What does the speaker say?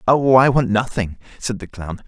"Oh, I want nothing," said the clown.